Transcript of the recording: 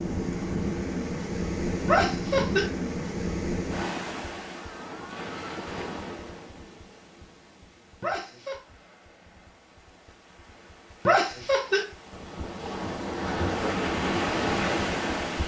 (no speech)